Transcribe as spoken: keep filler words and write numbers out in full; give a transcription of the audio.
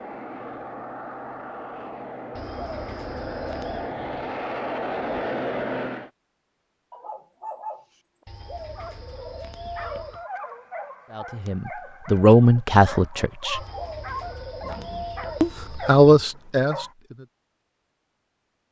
Out to him, the Roman Catholic Church. Alice asked in a